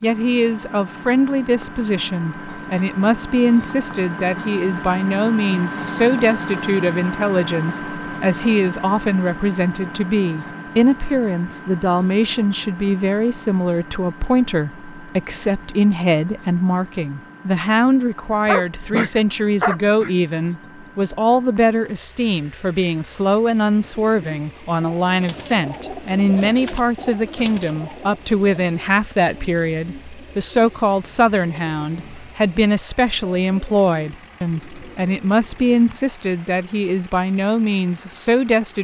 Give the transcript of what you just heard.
Yet he is of friendly disposition, and it must be insisted that he is by no means so destitute of intelligence as he is often represented to be. In appearance, the Dalmatian should be very similar to a pointer, except in head and marking. The hound required 3 centuries ago even was all the better esteemed for being slow and unswerving on a line of scent, and in many parts of the kingdom, up to within half that period, the so-called southern hound had been especially employed, and it must be insisted that he is by no means so destitute